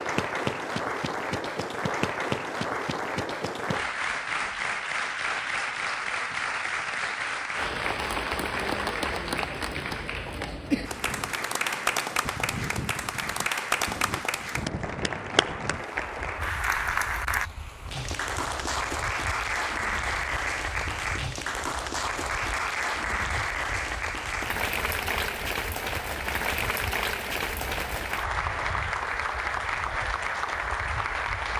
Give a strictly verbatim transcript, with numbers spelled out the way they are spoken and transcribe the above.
(no speech)